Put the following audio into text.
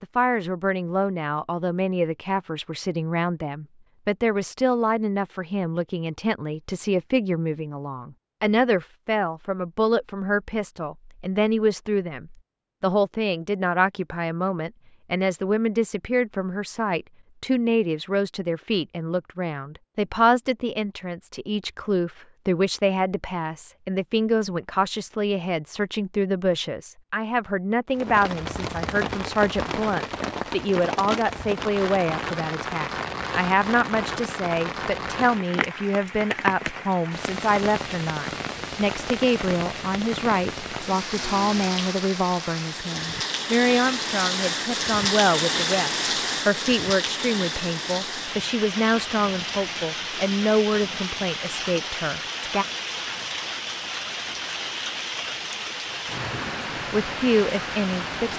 The fires were burning low now, although many of the Kaffirs were sitting round them, but there was still light enough for him, looking intently, to see a figure moving along. Another fell from a bullet from her pistol, and then he was through them. The whole thing did not occupy a moment, and as the women disappeared from her sight, 2 natives rose to their feet and looked round. They paused at the entrance to each kloof through which they had to pass, and the Fingoes went cautiously ahead, searching through the bushes. "I have heard nothing about him since I heard from Sergeant Blunt that you had all got safely away after that attack. I have not much to say, but tell me if you have been up home since I left or not." Next to Gabriel, on his right, walked a tall man with a revolver in his hand. Mary Armstrong had kept on well with the rest. Her feet were extremely painful, but she was now strong and hopeful, and no word of complaint escaped her. With few, if any, fixed